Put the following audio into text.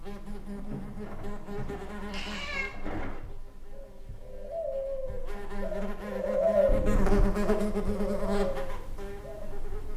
(no speech)